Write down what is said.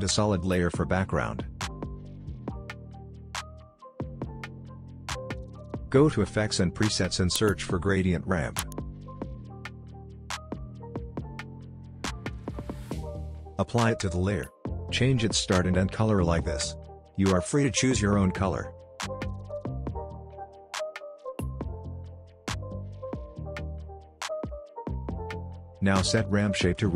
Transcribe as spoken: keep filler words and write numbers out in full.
A solid layer for background. Go to Effects and Presets and search for Gradient Ramp. Apply it to the layer. Change its start and end color like this. You are free to choose your own color. Now set ramp shape to